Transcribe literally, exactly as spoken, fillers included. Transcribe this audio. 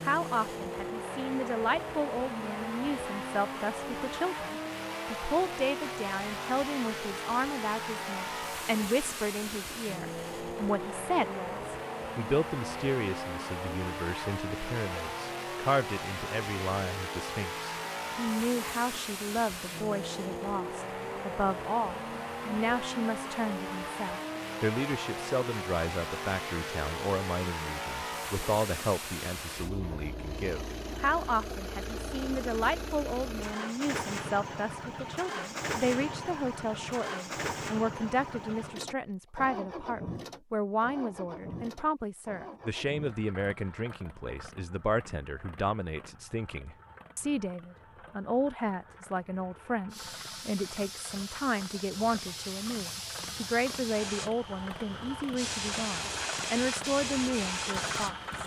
How often had he seen the delightful old man amuse himself thus with the children? He pulled David down and held him with his arm about his neck, and whispered in his ear, and what he said was, "We built the mysteriousness of the universe into the pyramids, carved it into every line of the Sphinx." He knew how she loved the boy she had lost, above all, and now she must turn to himself. Their leadership seldom drives out the factory town or a mining region, with all the help the Anti-Saloon League can give. How often had he seen the delightful old man amuse himself thus with the children? They reached the hotel shortly, and were conducted to Mister Stretton's private apartment, where wine was ordered and promptly served. The shame of the American drinking place is the bartender who dominates its thinking. See, David, an old hat is like an old friend, and it takes some time to get wanted to a new one. He gravely laid the old one within easy reach of his arm, and restored the new one to its box.